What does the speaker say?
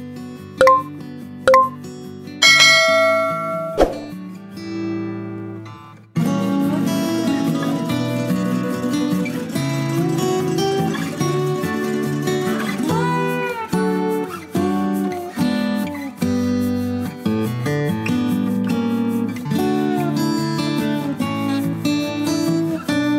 (no speech)